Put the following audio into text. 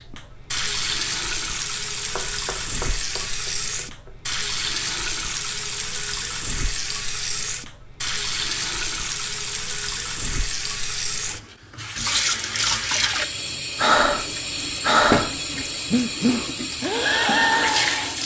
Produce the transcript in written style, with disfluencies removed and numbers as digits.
(no speech)